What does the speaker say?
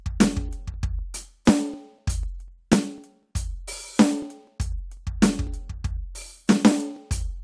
(no speech)